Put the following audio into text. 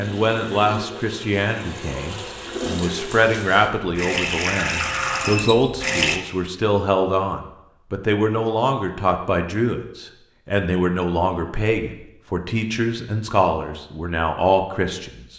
And when at last Christianity came and was spreading rapidly over the land, those old schools were still held on, but they were no longer taught by Druids, and they were no longer pagan, for teachers and scholars were now all Christians.